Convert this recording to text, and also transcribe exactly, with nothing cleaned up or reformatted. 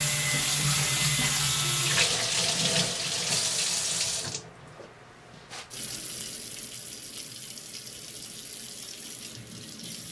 (no speech)